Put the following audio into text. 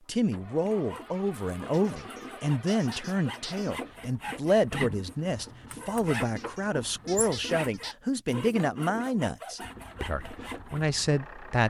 Timmy rolled over and over, and then turned tail and fled toward his nest, followed by a crowd of squirrels shouting, "Who's been digging up my nuts?" When I said that